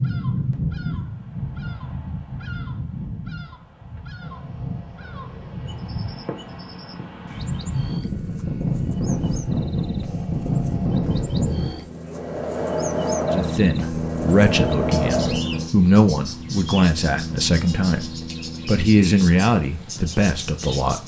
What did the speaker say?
A thin, wretched-looking man, whom no one would glance at a second time. But he is in reality the best of the lot.